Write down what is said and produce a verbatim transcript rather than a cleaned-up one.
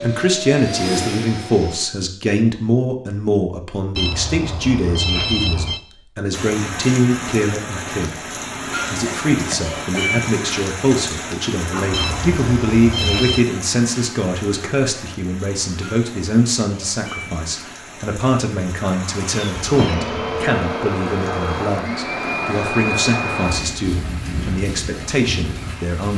And Christianity as the living force has gained more and more upon the extinct Judaism and heathenism, and has grown continually clearer and clearer, as it freed itself from the admixture of falsehood which had overlaid it. People who believed in a wicked and senseless God who has cursed the human race and devoted his own son to sacrifice, and a part of mankind to eternal torment, cannot believe in the God of lies, the offering of sacrifices to him, and the expectation of their answer.